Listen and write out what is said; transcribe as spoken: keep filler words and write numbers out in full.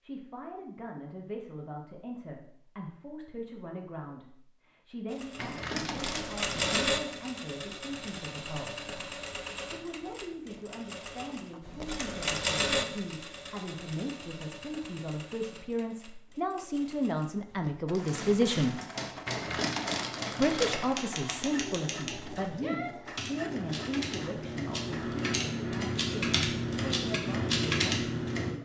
She fired a gun at a vessel about to enter and forced her to run aground. She then shot and taken out the dangerous anchor at the entrance of the cove. It was not easy to understand the importance of this vessel, who, having commenced with hostilities on her first appearance, now seemed to announce an amicable disposition. British officers sent for Lafitte, but he, fearing an insurrection of the taking advantage of